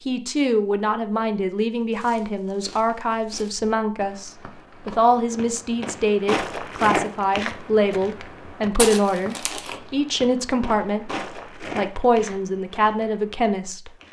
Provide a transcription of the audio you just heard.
He, too, would not have minded leaving behind him those archives of Simancas, with all his misdeeds dated, classified, labeled, and put in order, each in its compartment, like poisons in the cabinet of a chemist.